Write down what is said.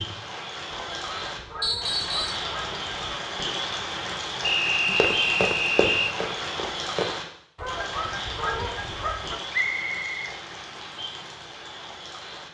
(no speech)